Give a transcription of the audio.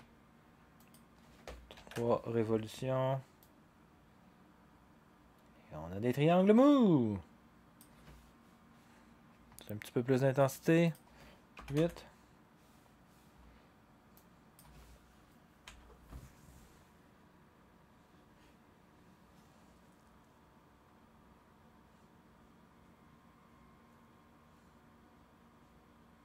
3 révolutions. Et on a des triangles mous. C'est un petit peu plus d'intensité. 8.